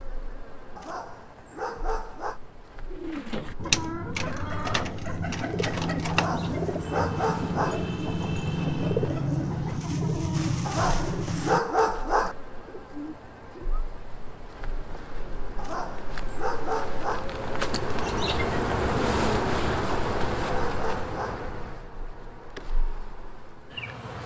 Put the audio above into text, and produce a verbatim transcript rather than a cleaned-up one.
(no speech)